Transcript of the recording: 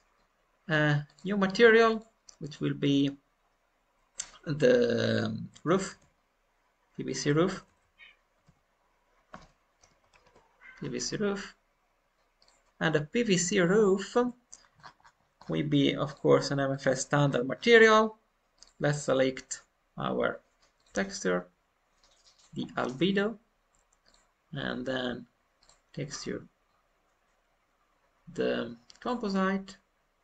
new material, which will be the roof, PVC roof. And the PVC roof will be, of course, an MFS standard material. Let's select our texture, the albedo, and then texture the composite,